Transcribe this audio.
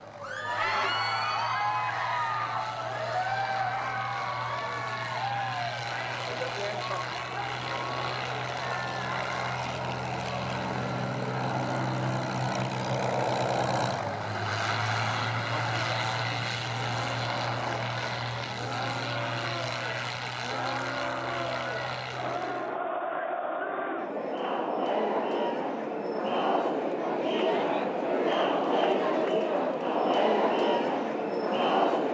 (no speech)